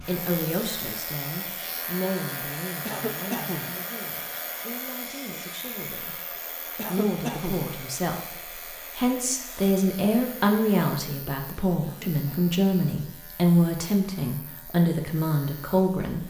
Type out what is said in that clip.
In Ariosto's day, no one believed in all ideas of chivalry, nor did the court himself. Hence, there is an air of unreality about the poor fishermen from Germany, and were attempting, under the command of Colgrin,